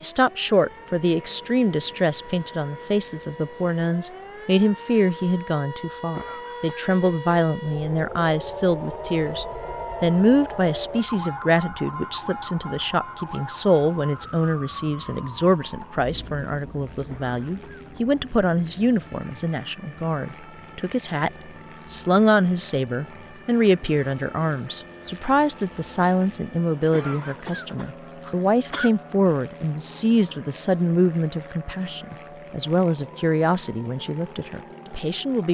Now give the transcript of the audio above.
stopped short, for the extreme distress painted on the faces of the poor nuns made him fear he had gone too far. They trembled violently, and their eyes filled with tears. Then, moved by a species of gratitude which slips into the shopkeeping soul when its owner receives an exorbitant price for an article of little value, he went to put on his uniform as a National Guard, took his hat, slung on his sabre, and reappeared under arms. Surprised at the silence and immobility of her customer, the wife came forward and was seized with a sudden movement of compassion, as well as of curiosity when she looked at her. "The patient will be